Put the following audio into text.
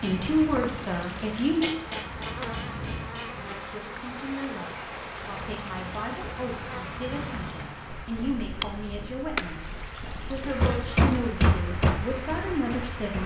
In 2 words, sir, if you give something I love, I'll take my Bible oath I did attend it, and you may call me as your witness. With her voice she noticed David. Was that another sibling?